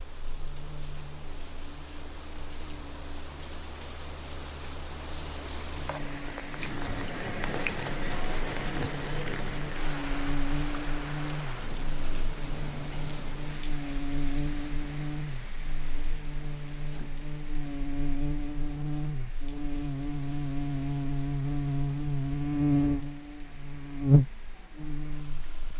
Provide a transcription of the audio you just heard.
(no speech)